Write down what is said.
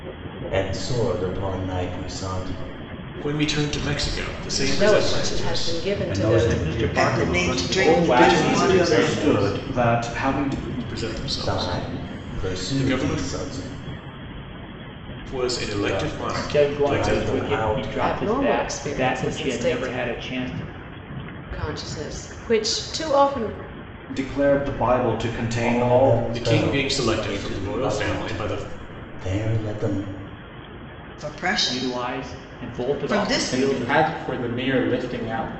and soared upon Nai Pusadi. When we turn to Mexico, the same resemblance has been given to those and the name to drink understood that having to present themselves. The government was an elected monarch. Abnormal experiences she had never had a chance to consciousness, which too often declared the Bible to contain all. The king being selected from the royal family by the there let them oppression utilize and bolt it off the field for the mere lifting out